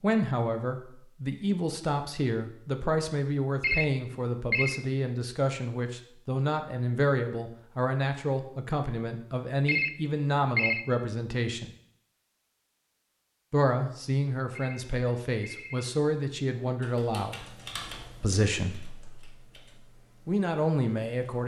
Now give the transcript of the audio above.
When, however, the evil stops here, the price may be worth paying for the publicity and discussion which, though not an invariable, are a natural accompaniment of any, even nominal, representation. Dora, seeing her friend's pale face, was sorry that she had wondered aloud. Position. We not only may, according